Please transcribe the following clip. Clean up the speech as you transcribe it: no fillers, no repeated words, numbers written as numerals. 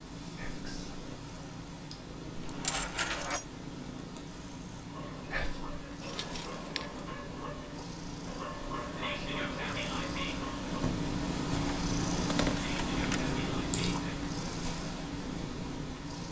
X,